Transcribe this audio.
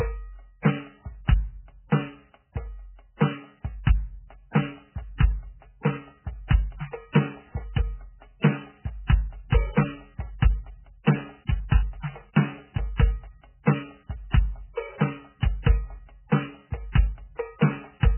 (no speech)